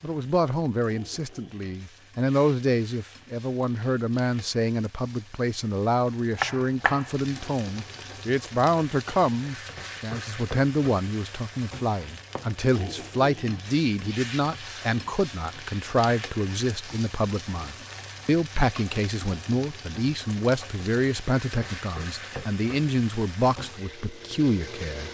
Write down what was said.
But it was brought home very insistently, and in those days if ever one heard a man saying in a public place in a loud, reassuring, confident tone, "It's bound to come," chances were 10 to 1 he was talking of flying, until his flight indeed he did not and could not contrive to exist in the public mind. Sealed packing cases went north and east and west to various Pantechnicons, and the engines were boxed with peculiar care.